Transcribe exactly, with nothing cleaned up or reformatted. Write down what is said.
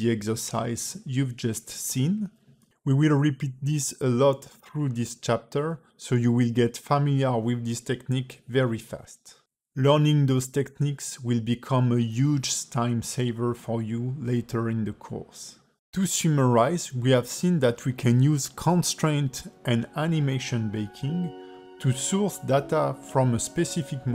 the exercise you've just seen. We will repeat this a lot through this chapter, so you will get familiar with this technique very fast. Learning those techniques will become a huge time saver for you later in the course. To summarize, we have seen that we can use constraint and animation baking to source data from a specific